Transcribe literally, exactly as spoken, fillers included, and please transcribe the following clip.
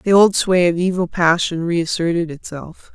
The old sway of evil passion reasserted itself.